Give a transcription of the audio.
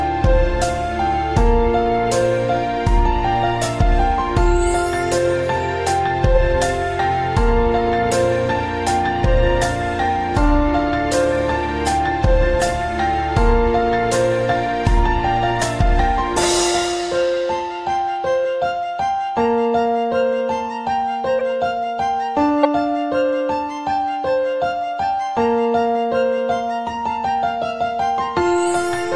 (no speech)